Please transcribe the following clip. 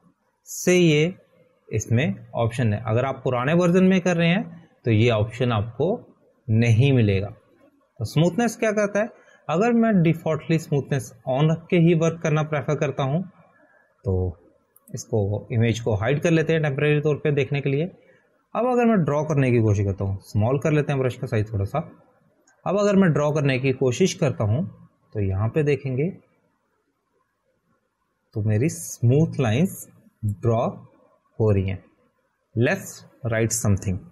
से ये इसमें ऑप्शन है। अगर आप पुराने वर्जन में कर रहे हैं तो ये ऑप्शन आपको नहीं मिलेगा। तो स्मूथनेस क्या करता है, अगर मैं डिफॉल्टली स्मूथनेस ऑन रख के ही वर्क करना प्रेफर करता हूँ तो इसको इमेज को हाइड कर लेते हैं टेम्परेरी तौर पे देखने के लिए। अब अगर मैं ड्रॉ करने की कोशिश करता हूँ, स्मॉल कर लेते हैं ब्रश का साइज थोड़ा सा। अब अगर मैं ड्रॉ करने की कोशिश करता हूँ तो यहाँ पे देखेंगे तो मेरी स्मूथ लाइंस ड्रॉ हो रही हैं। Let's write something.